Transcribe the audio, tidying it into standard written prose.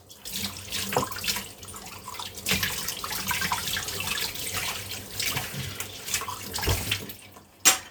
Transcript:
(no speech)